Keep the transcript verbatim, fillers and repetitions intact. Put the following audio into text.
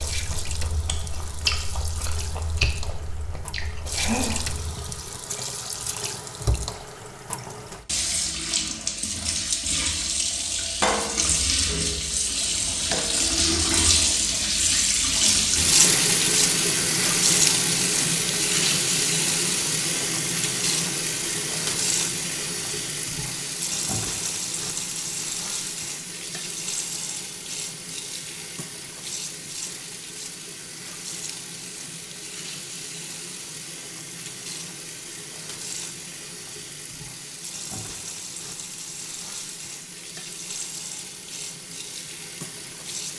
(no speech)